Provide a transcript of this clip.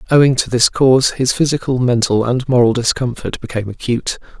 Owing to this cause, his physical, mental and moral discomfort became acute,